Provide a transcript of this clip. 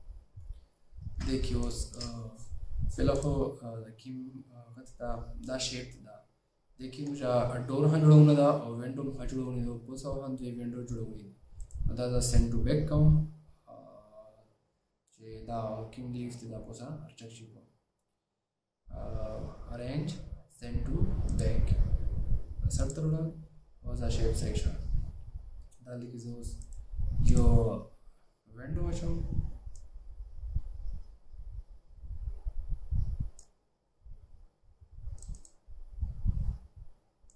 देखियो फिलहाल लकीम कता दा शेप दा देखिए मुझे डोर हाँ जुड़ा दा और विंडो हाँ जुड़ा दो पोसा हाँ तो विंडो जुड़ा दा सेंड टू बैक का जे दा किम लीव्स दा पोसा अर्चक arrange send to back सर्तरुड़ा was a shape section dali kizos yo window acho